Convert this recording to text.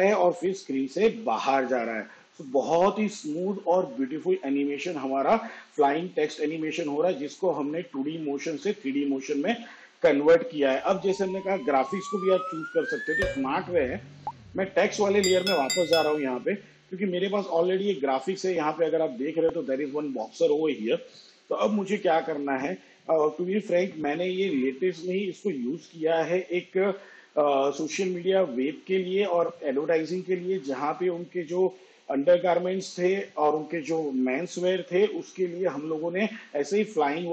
है और फिर स्क्रीन से बाहर जा रहा है। तो बहुत ही स्मूथ और ब्यूटीफुल एनिमेशन हमारा फ्लाइंग टेक्स्ट एनिमेशन हो रहा है, जिसको हमने 2D मोशन से 3D मोशन में कन्वर्ट किया है। अब जैसे हमने कहा ग्राफिक्स को भी आप चूज कर सकते हो, तो स्मार्ट वे है। मैं टेक्स्ट वाले लेयर में वापस जा रहा हूँ यहाँ पे, क्योंकि मेरे पास ऑलरेडी एक ग्राफिक्स है। यहाँ पे अगर आप देख रहे हो तो there is one boxer over here. तो अब मुझे क्या करना है, टू बी फ्रैंक मैंने ये लेटेस्ट में ही इसको यूज किया है एक सोशल मीडिया वेब के लिए और एडवर्टाइजिंग के लिए, जहाँ पे उनके जो अंडरगारमेंट्स थे और उनके जो मेंस वेयर थे उसके लिए हम लोगों ने ऐसे ही फ्लाइंग